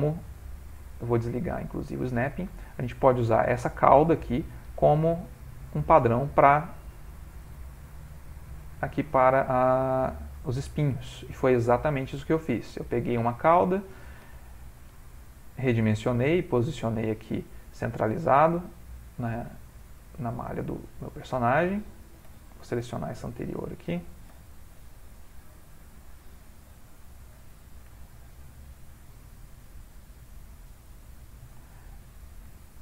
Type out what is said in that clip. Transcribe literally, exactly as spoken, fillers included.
Eu vou desligar, inclusive, o snapping. A gente pode usar essa cauda aqui como um padrão para aqui para a, os espinhos. E foi exatamente isso que eu fiz. Eu peguei uma cauda, redimensionei, posicionei aqui centralizado na, na malha do meu personagem. Vou selecionar essa anterior aqui.